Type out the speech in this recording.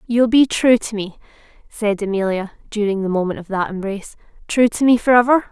"You'll be true to me," said Amelia during the moment of that embrace. "True to me forever?"